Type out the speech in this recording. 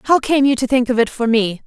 How came you to think of it for me?